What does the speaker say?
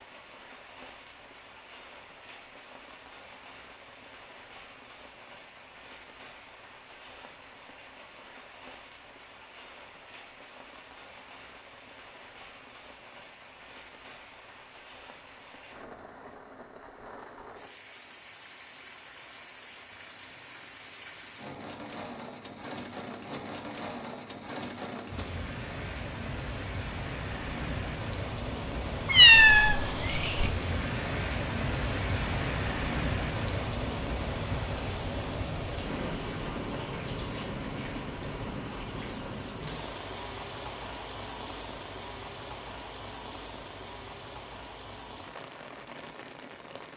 (no speech)